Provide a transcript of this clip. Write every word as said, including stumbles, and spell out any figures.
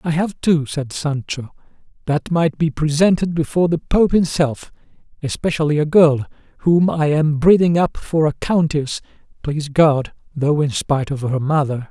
"I have two," said Sancho, "that might be presented before the Pope himself, especially a girl, whom I am breeding up for a countess, please God, though in spite of her mother."